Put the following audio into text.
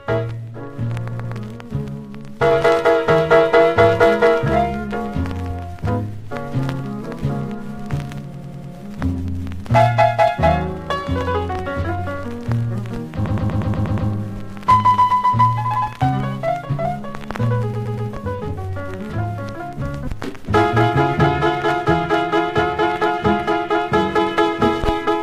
(no speech)